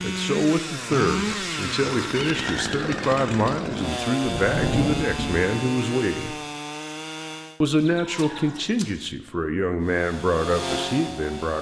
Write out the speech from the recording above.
And so with the third, until he finished his 35 miles and threw the bag to the next man who was waiting. It was a natural contingency for a young man brought up as he had been brought